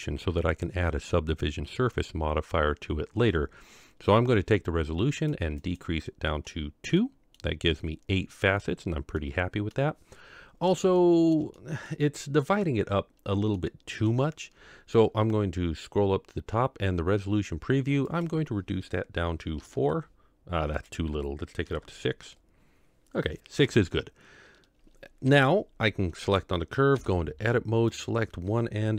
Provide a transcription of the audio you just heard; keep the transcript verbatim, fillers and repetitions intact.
so that I can add a subdivision surface modifier to it later. So I'm going to take the resolution and decrease it down to two. That gives me eight facets, and I'm pretty happy with that. Also, it's dividing it up a little bit too much. So I'm going to scroll up to the top, and the resolution preview, I'm going to reduce that down to four. Uh, that's too little. Let's take it up to six. Okay, six is good. Now I can select on the curve, go into edit mode, select one end,